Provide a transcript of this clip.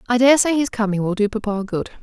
I dare say his coming will do Papa good.